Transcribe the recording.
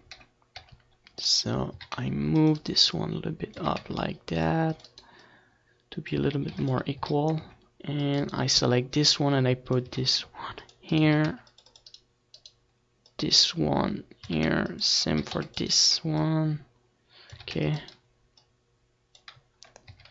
So I move this one a little bit up like that to be a little bit more equal, and I select this one and I put this one here, this one here, same for this one. Okay,